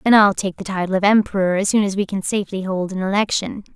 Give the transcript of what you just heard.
and I'll take the title of Emperor as soon as we can safely hold an election.